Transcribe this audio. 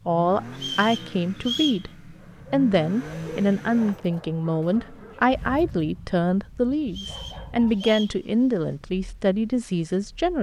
all I came to read. And then, in an unthinking moment, I idly turned the leaves and began to indolently study diseases generally.